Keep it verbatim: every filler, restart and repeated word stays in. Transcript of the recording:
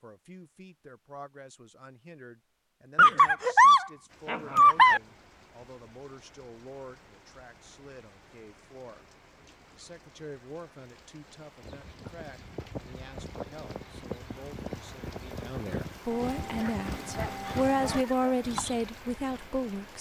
For a few feet, their progress was unhindered, and then the tank ceased its forward motion, although the motor still roared and the track slid on the cave floor. The Secretary of War found it too tough a nut to crack, and he asked for help, so Bolton sent me down there. Fore and out. Whereas we've already said without bulwarks.